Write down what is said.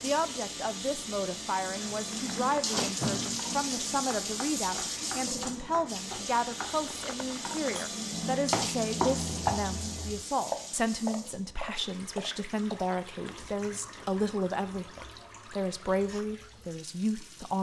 The object of this mode of firing was to drive the insurgents from the summit of the redoubt and to compel them to gather close in the interior. That is to say, this announced the assault. Sentiments and passions which defend the barricade. There is a little of everything. There is bravery, there is youth,